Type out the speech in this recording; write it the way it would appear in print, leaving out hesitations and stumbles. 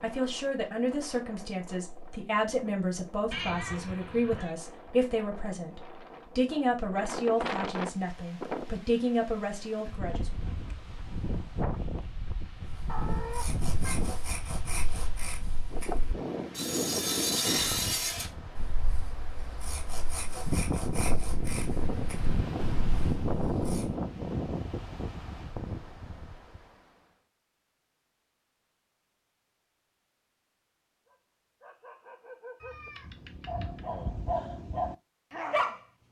I feel sure that under the circumstances, the absent members of both classes would agree with us if they were present. Digging up a rusty old hatchet is nothing, but digging up a rusty old grudge is